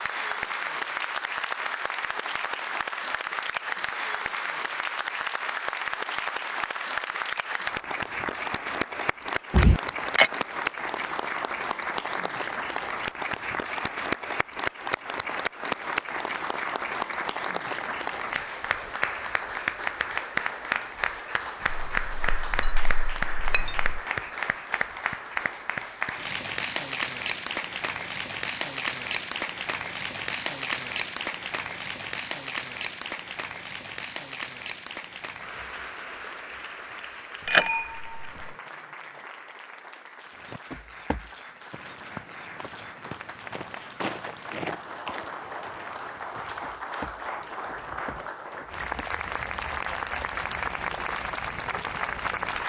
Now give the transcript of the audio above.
(no speech)